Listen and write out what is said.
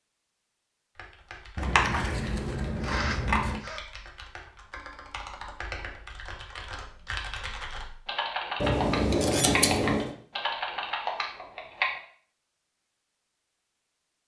(no speech)